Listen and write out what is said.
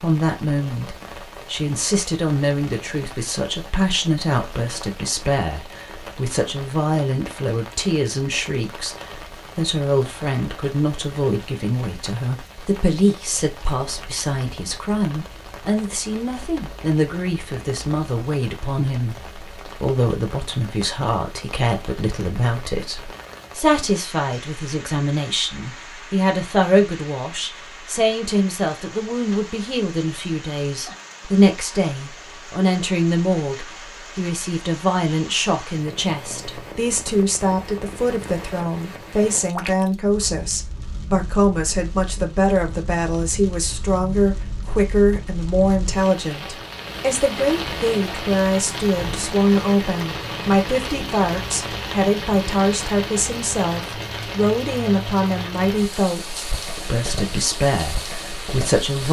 From that moment, she insisted on knowing the truth with such a passionate outburst of despair, with such a violent flow of tears and shrieks, that her old friend could not avoid giving way to her. The police had passed beside his crime, and had seen nothing than the grief of this mother weighed upon him, although at the bottom of his heart he cared but little about it. Satisfied with his examination, he had a thorough good wash, saying to himself that the wound would be healed in a few days. The next day, on entering the morgue, he received a violent shock in the chest. These two stopped at the foot of the throne, facing Van Cosus. Barcomas had much the better of the battle as he was stronger, quicker, and more intelligent. As the great gate where I stood swung open, my 50 guards, headed by Tars Tarkas himself, rode in upon a mighty boat. Burst of despair, with such a